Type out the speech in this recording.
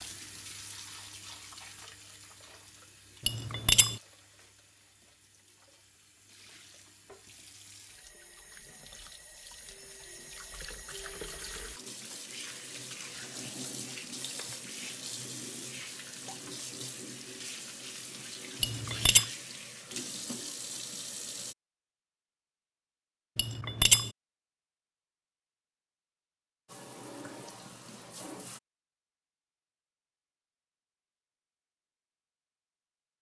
(no speech)